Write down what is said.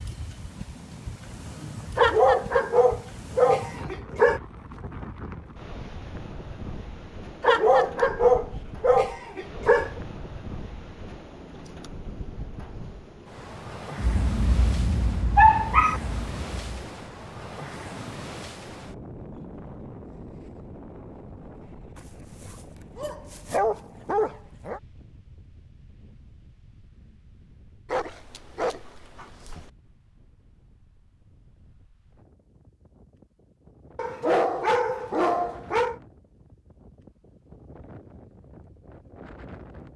(no speech)